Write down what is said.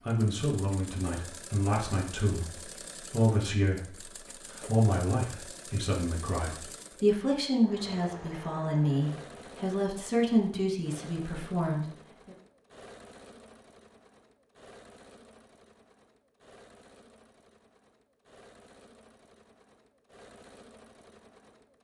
I've been so lonely tonight, and last night too. All this year, all my life, he suddenly cried. The affliction which has befallen me has left certain duties to be performed.